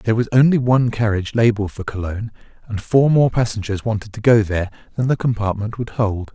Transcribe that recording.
There was only one carriage labelled for Cologne, and 4 more passengers wanted to go there than the compartment would hold.